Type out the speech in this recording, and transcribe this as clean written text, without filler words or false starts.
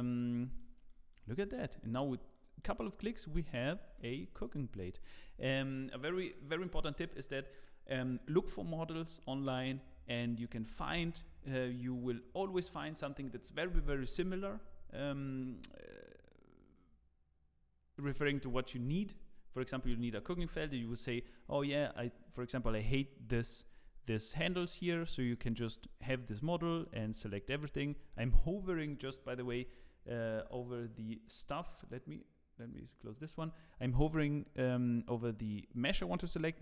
look at that. And now with a couple of clicks, we have a cooking plate. A very, very important tip is that look for models online, and you can find, you will always find something that's very, very similar, referring to what you need. For example, you need a cooking felt, you will say, oh yeah, for example, I hate this handles here, so you can just have this model and select everything. I'm hovering, just by the way, over the stuff. Let me close this one. I'm hovering over the mesh I want to select.